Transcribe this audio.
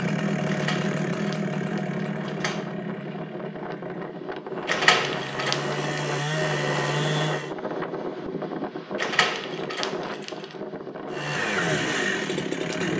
(no speech)